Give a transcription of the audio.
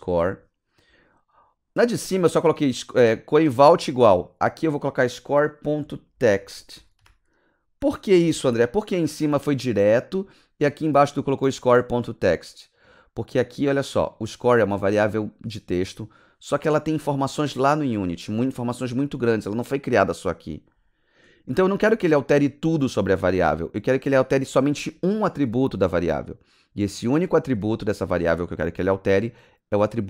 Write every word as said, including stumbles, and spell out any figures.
score. Na de cima eu só coloquei é, coinvault igual. Aqui eu vou colocar score.text. Por que isso, André? Porque em cima foi direto e aqui embaixo tu colocou score.text. Porque aqui, olha só, o score é uma variável de texto, só que ela tem informações lá no Unity, informações muito grandes, ela não foi criada só aqui. Então eu não quero que ele altere tudo sobre a variável, eu quero que ele altere somente um atributo da variável. E esse único atributo dessa variável que eu quero que ele altere é o atributo